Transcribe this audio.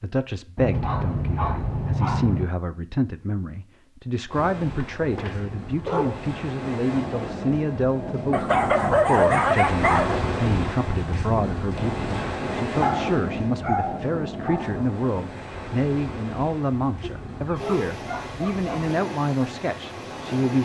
The Duchess begged Don Quixote, as he seemed to have a retentive memory, to describe and portray to her the beauty and features of the lady Dulcinea del Toboso, for, judging by the name trumpeted abroad of her beauty, she felt sure she must be the fairest creature in the world, nay, in all La Mancha. Ever here, even in an outline or sketch, she will be